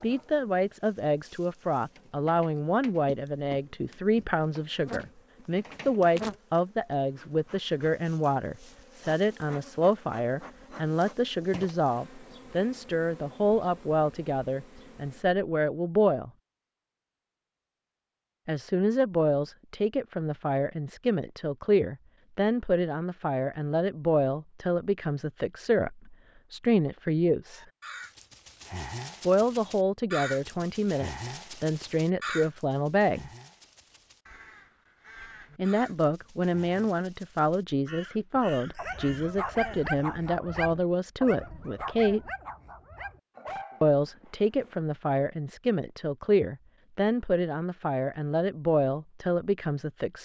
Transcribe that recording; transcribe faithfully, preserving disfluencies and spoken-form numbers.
Beat the whites of eggs to a froth, allowing one white of an egg to three pounds of sugar. Mix the whites of the eggs with the sugar and water. Set it on a slow fire, and let the sugar dissolve. Then stir the whole up well together, and set it where it will boil. As soon as it boils, take it from the fire and skim it till clear. Then put it on the fire and let it boil till it becomes a thick syrup. Strain it for use. Boil the whole together twenty minutes, then strain it through a flannel bag. In that book, when a man wanted to follow Jesus, he followed. Jesus accepted him, and that was all there was to it. With Kate. Boils, take it from the fire and skim it till clear. Then put it on the fire and let it boil till it becomes a thick